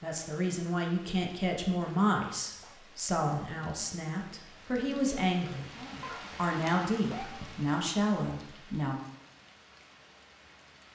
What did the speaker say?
That's the reason why you can't catch more mice, Solomon Owl snapped, for he was angry. Are now deep, now shallow, now